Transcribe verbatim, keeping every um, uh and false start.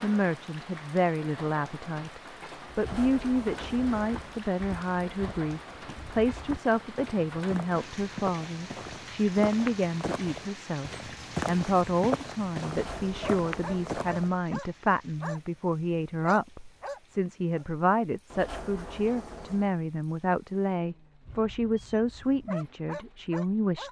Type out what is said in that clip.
The merchant had very little appetite, but Beauty, that she might the better hide her grief, placed herself at the table and helped her father. She then began to eat herself, and thought all the time that to be sure the beast had a mind to fatten her before he ate her up, since he had provided such good cheer to marry them without delay, for she was so sweet-natured she only wished